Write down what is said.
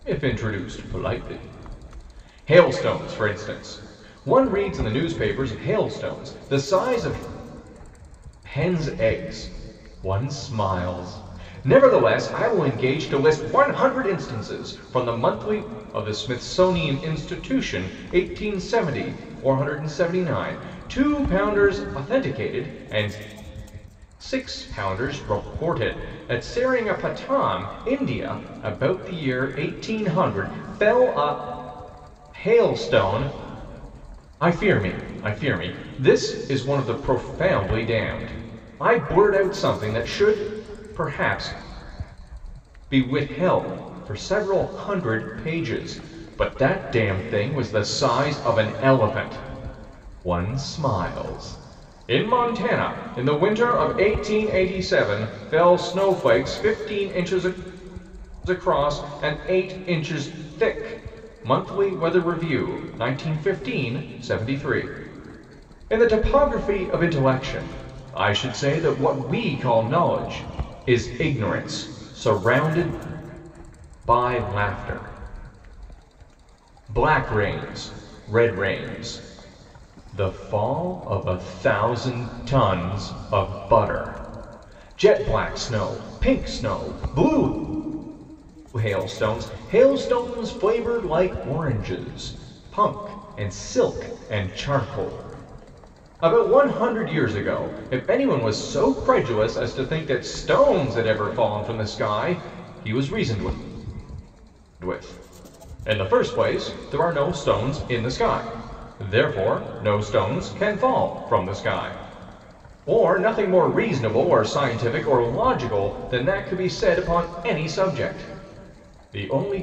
if introduced politely. Hailstones, for instance. One reads in the newspapers of hailstones the size of hen's eggs. One smiles. Nevertheless, I will engage to list 100 instances from the Monthly of the Smithsonian Institution, 1870, 479, 2-pounders authenticated, and 6-pounders reported, that Seringapatam, India, about the year 1800, fell a hailstone. I fear me, this is one of the profoundly damned. I blurted out something that should perhaps be withheld for several hundred pages, but that damn thing was the size of an elephant. One smiles. In Montana, in the winter of 1887, fell snowflakes 15 inches across and 8 inches thick. Monthly Weather Review, 1915-73. In the topography of intellection, I should say that what we call knowledge is ignorance surrounded by laughter. Black rains, red rains. The fall of 1,000 tons of butter. Jet black snow, pink snow, blue hailstones, hailstones flavored like oranges, punk and silk and charcoal. About 100 years ago, if anyone was so credulous as to think that stones had ever fallen from the sky, he was reasoned with. In the first place, there are no stones in the sky. Therefore, no stones can fall from the sky. Or nothing more reasonable or scientific or logical than that could be said upon any subject. The only